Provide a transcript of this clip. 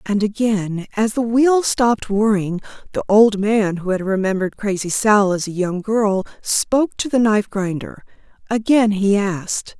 And again, as the wheel stopped whirring, the old man who had remembered Crazy Sal as a young girl spoke to the knife grinder. Again he asked,